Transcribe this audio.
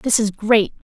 This is great.